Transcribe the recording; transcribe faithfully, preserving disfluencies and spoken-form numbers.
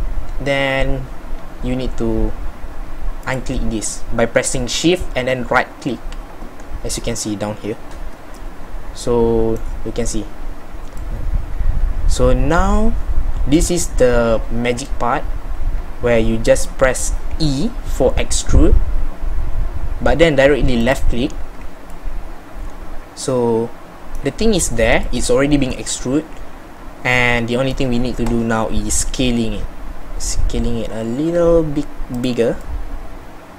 then you need to unclick this by pressing shift and then right click, as you can see down here. So you can see, so now this is the magic part where you just press E for extrude, but then directly left click. So the thing is there, it's already being extruded, and the only thing we need to do now is scaling it scaling it a little bit bigger.